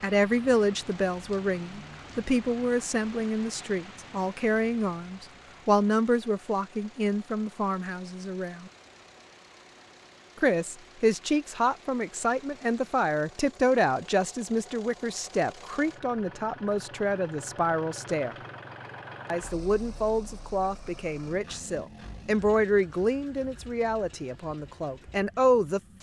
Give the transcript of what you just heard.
At every village the bells were ringing. The people were assembling in the streets, all carrying arms, while numbers were flocking in from the farmhouses around. Chris, his cheeks hot from excitement and the fire, tiptoed out just as Mr. Wicker's step creaked on the topmost tread of the spiral stair. As the wooden folds of cloth became rich silk, embroidery gleamed in its reality upon the cloak, and oh, the